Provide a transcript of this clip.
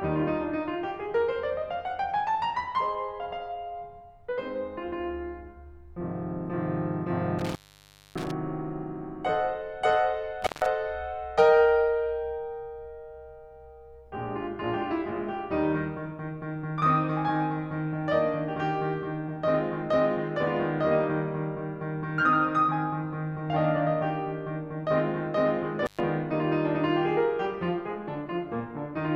(no speech)